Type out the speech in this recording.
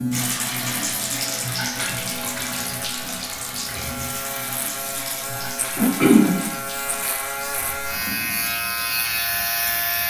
(no speech)